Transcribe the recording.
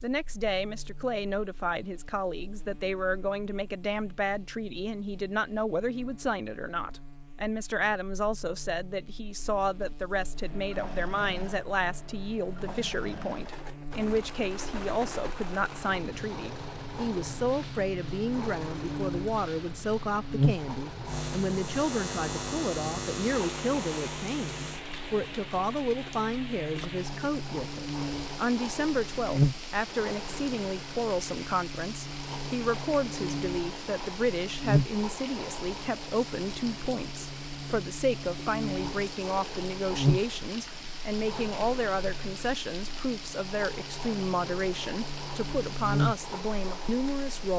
The next day Mr. Clay notified his colleagues that they were going to make a damned bad treaty, and he did not know whether he would sign it or not. And Mr. Adams also said that he saw that the rest had made up their minds at last to yield the fishery point, in which case he also could not sign the treaty. He was so afraid of being drowned before the water would soak off the candy, and when the children tried to pull it off, it nearly killed him with pain, for it took all the little fine hairs of his coat with it. On December 12th, after an exceedingly quarrelsome conference, he records his belief that the British have insidiously kept open 2 points, for the sake of finally breaking off the negotiations and making all their other concessions proofs of their extreme moderation, to put upon us the blame of numerous